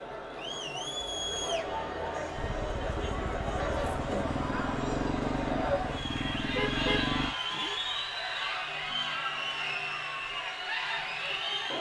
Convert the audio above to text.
(no speech)